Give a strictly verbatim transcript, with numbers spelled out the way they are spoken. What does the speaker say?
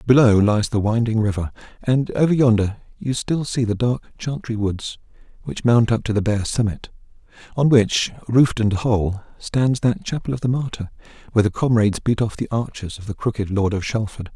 Below lies the winding river, and over yonder you still see the dark Chantry Woods, which mount up to the bare summit, on which, roofed and whole, stands that chapel of the Martyr, where the comrades beat off the archers of the crooked Lord of Shalford.